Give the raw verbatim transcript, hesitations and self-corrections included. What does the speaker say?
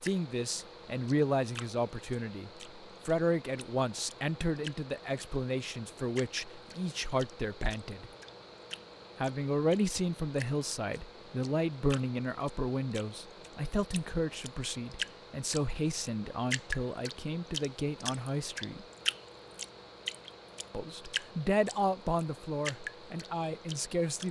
Seeing this and realizing his opportunity, Frederick at once entered into the explanations for which each heart there panted. Having already seen from the hillside the light burning in our upper windows, I felt encouraged to proceed, and so hastened on till I came to the gate on High Street. Dead up on the floor, and I, in scarcely